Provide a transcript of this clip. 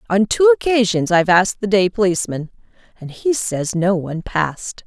On 2 occasions I've asked the day policeman, and he says no one passed.